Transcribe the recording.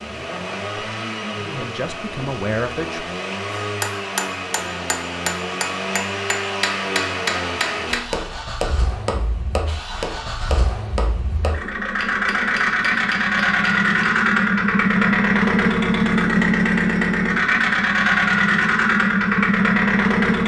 and just become aware of their